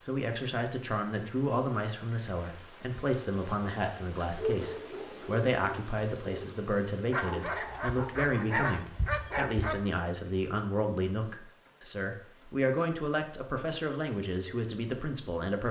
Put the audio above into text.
So he exercised a charm that drew all the mice from the cellar and placed them upon the hats in the glass case, where they occupied the places the birds had vacated, and looked very becoming, at least in the eyes of the unworldly Nook. Sir, we are going to elect a professor of languages who is to be the principal and a